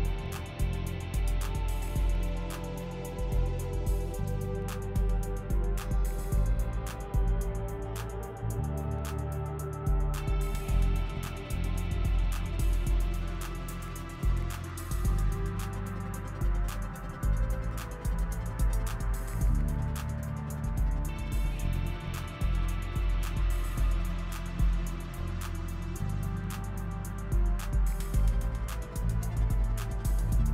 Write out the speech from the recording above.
(no speech)